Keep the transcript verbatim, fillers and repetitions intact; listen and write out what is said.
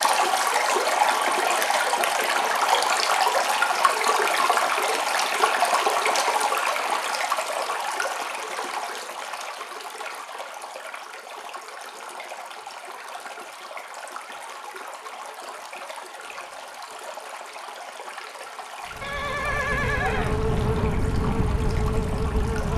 (no speech)